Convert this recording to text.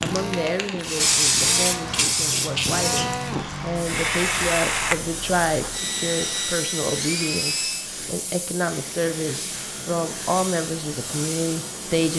Among the Arianism, the Pharisees was writing, and the patriarch of the tribe secured personal obedience and economic service from all members of the community, stage